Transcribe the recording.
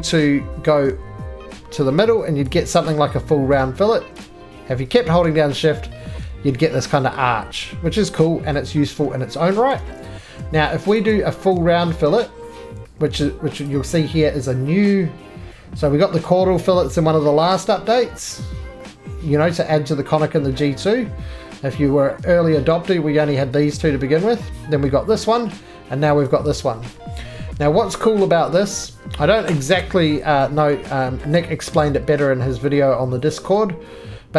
to go to the middle and you'd get something like a full round fillet. If you kept holding down shift, you'd get this kind of arch, which is cool and it's useful in its own right. Now if we do a full round fillet, which you'll see here is a new, so we got the caudal fillets in one of the last updates, you know, to add to the Konica and the G2. If you were early adopter, we only had these two to begin with. Then we got this one, and now we've got this one. Now what's cool about this, I don't exactly know, Nick explained it better in his video on the Discord,